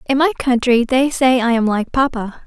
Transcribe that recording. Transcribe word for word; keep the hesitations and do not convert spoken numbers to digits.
In my country, they say I am like Papa.